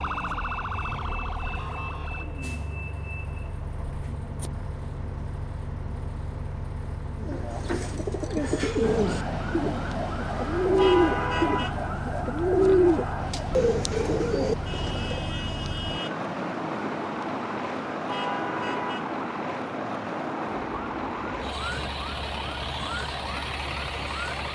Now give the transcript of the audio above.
(no speech)